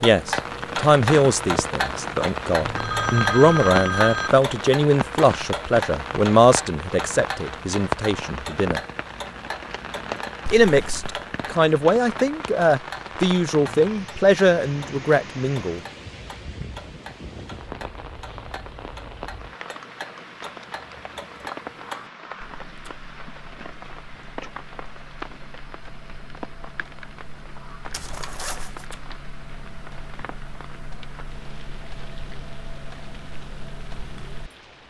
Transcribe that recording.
Yes, time heals these things, thank God. And Brommeran had felt a genuine flush of pleasure when Marston had accepted his invitation to dinner. In a mixed kind of way, I think. The usual thing, pleasure and regret mingled.